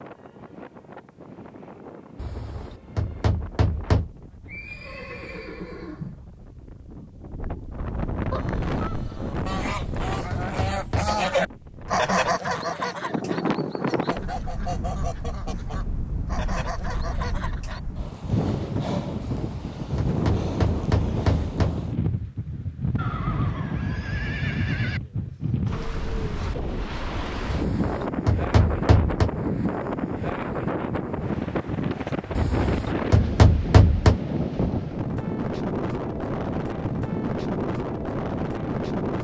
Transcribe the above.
(no speech)